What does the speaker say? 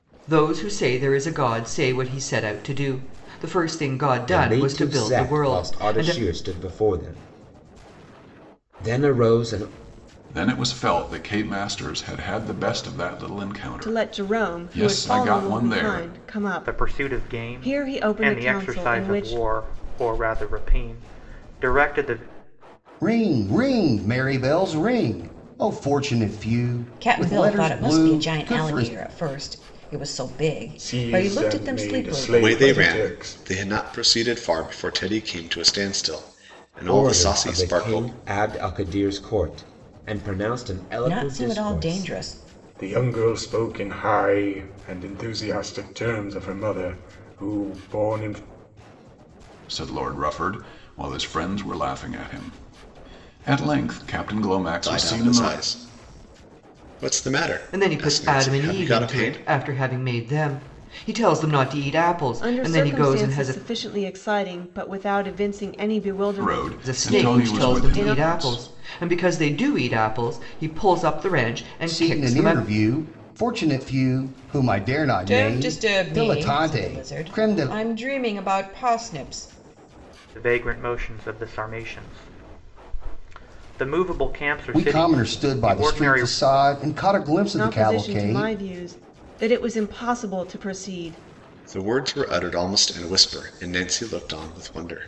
Those who say there is a God say what he set out to do. The first thing God done was to build the world. Whilst Ardashir stood before them. Then arose and... Then it was felt that Kate Masters had had the best of that little encounter. To let Jerome, who had fallen behind, come up. The pursuit of game here he opened and the exercise of war, or rather rapine, directed the... Ring, ring, merry bells, ring. Oh, fortunate few. Captain Bill thought it must be a giant alligator at first. It was so big. But he looked at them sleepily. The way they ran, they had not proceeded far before Teddy came to a standstill, and all the saucy sparkled. Abd al-Qadir's court, and pronounced an eloquent discourse. Not seem at all dangerous. The young girl spoke in high and enthusiastic terms of her mother, who, born in... said Lord Rufford, while his friends were laughing at him. At length, Captain Glomax was seen in the eyes. What's the matter? And then he puts Adam and Eve into it after having made them. He tells them not to eat apples, and then he goes and has a... sufficiently exciting, but without evincing any bewilderment. The snake tells them to eat apples, and because they do eat apples, he pulls up the wrench and kicks them out. Interview, fortunate few, whom I dare not name, dilettante, creme de... I'm dreaming about parsnips. The vagrant motions of the Sarmatians. The movable camps are... We commoners stood by the street facade and caught a glimpse of the cavalcade. To my views, that it was impossible to proceed. The words were uttered almost in a whisper, and Nancy looked on with wonder.